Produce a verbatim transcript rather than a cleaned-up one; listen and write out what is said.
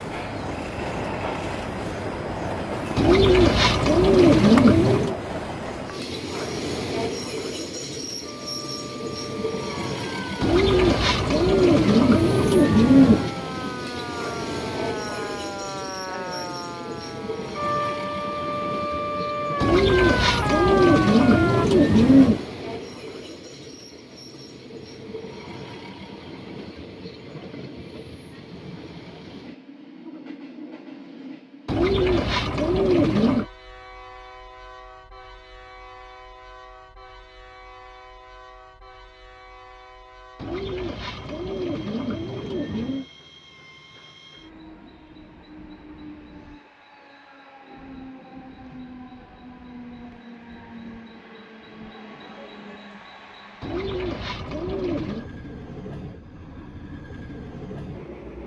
(no speech)